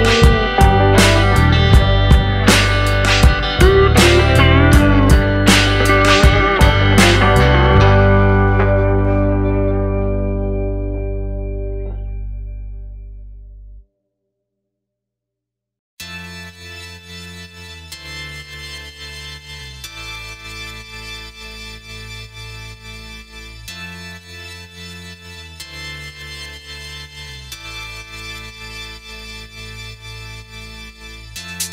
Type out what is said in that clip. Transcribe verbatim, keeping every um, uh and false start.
(no speech)